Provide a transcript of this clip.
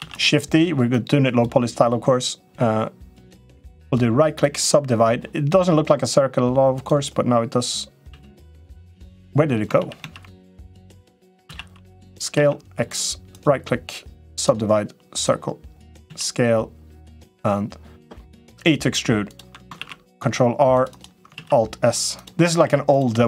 Shift-D, we're going to tune it low poly style, of course. We'll do right-click, subdivide. It doesn't look like a circle, of course, but now it does. Where did it go? Scale, X, right-click, subdivide, circle, scale, and E to extrude. Control R, Alt S. This is like an old